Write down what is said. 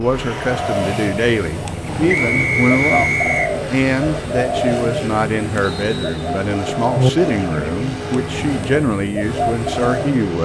was her custom to do daily, even when alone, and that she was not in her bedroom, but in a small sitting room, which she generally used when Sir Hugh was